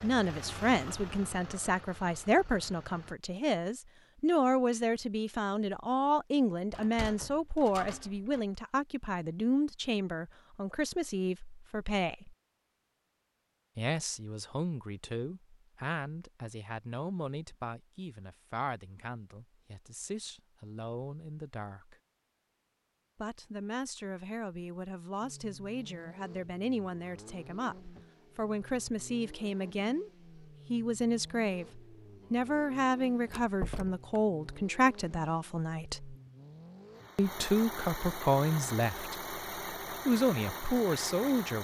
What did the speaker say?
None of his friends would consent to sacrifice their personal comfort to his, nor was there to be found in all England a man so poor as to be willing to occupy the doomed chamber on Christmas Eve for pay. Yes, he was hungry too, and as he had no money to buy even a farthing candle, he had to sit alone in the dark. But the master of Harrowby would have lost his wager had there been anyone there to take him up, for when Christmas Eve came again, he was in his grave, never having recovered from the cold contracted that awful night. 2 copper coins left. He was only a poor soldier